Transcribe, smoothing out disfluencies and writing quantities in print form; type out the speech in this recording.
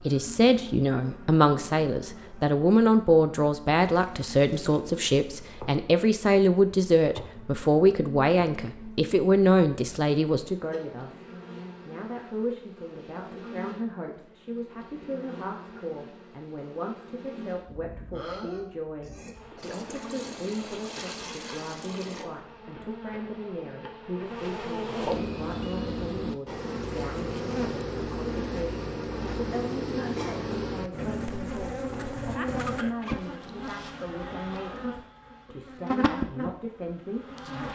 It is said, among sailors, that a woman on board draws bad luck to certain sorts of ships, and every sailor would desert before we could weigh anchor if it were known this lady was to go with us. Now that fruition seemed about to crown her hopes, she was happy to her heart's core, and when once to herself wept for sheer joy. The officers screamed for the shots this lively little fight, and took Brandon and Mary, who were seated right night upon the wood, down into the cabin for consultation. But though he's not expecting very close to the horse, have you ever imagined the bashful young matron to stand back and not defend me?